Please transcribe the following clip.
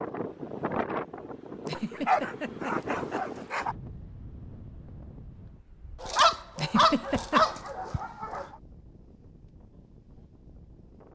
(no speech)